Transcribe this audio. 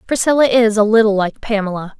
Priscilla is a little like Pamela.